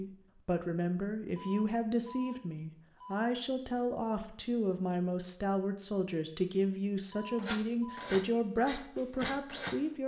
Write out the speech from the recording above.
But remember, if you have deceived me, I shall tell off 2 of my most stalwart soldiers to give you such a beating that your breath will perhaps leave your